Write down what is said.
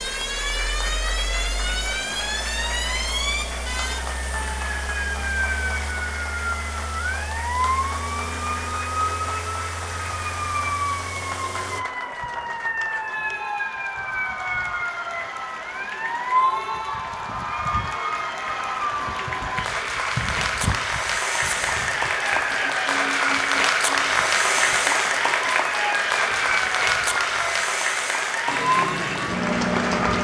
(no speech)